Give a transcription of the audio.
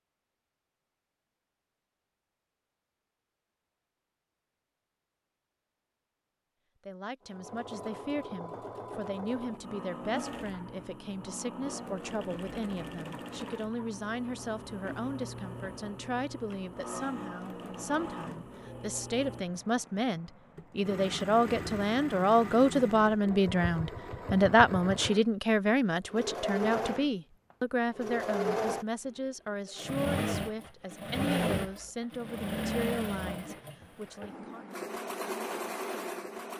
They liked him as much as they feared him, for they knew him to be their best friend if it came to sickness or trouble with any of them. She could only resign herself to her own discomforts and try to believe that somehow, sometime, this state of things must mend. Either they should all get to land or all go to the bottom and be drowned, and at that moment she didn't care very much which it turned out to be. A telegraph of their own, whose messages are as sure and swift as any of those sent over the material lines, which leave